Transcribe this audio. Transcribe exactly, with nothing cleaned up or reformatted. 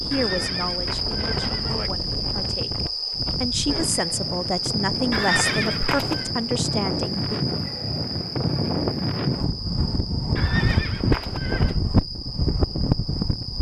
Here was knowledge in which no one could partake, and she was sensible that nothing less than a perfect understanding would